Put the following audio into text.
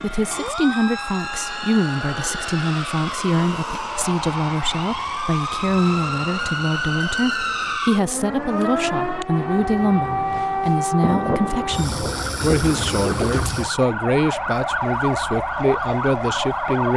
With his 1,600 francs, you remember the 1,600 francs he earned at the Siege of La Rochelle by carrying a letter to Lord de Winter, he has set up a little shop in the Rue des Lombards and is now a confectioner. Over his shoulder, he saw a grayish patch moving swiftly under the shifting